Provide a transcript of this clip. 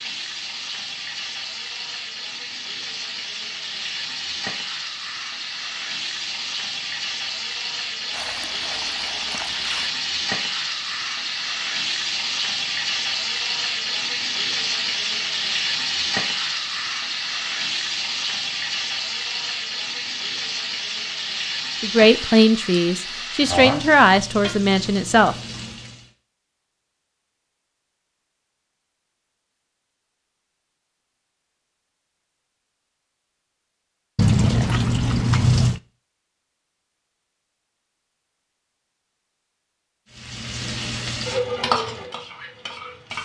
The great plane trees. She straightened her eyes towards the mansion itself.